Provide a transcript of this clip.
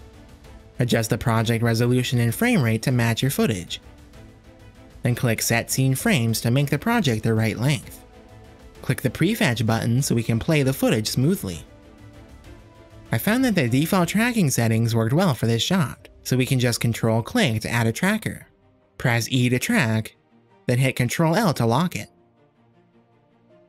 Adjust the project resolution and frame rate to match your footage. Then click Set Scene Frames to make the project the right length. Click the Prefetch button so we can play the footage smoothly. I found that the default tracking settings worked well for this shot, so we can just Control-click to add a tracker. Press E to track, then hit Ctrl-L to lock it.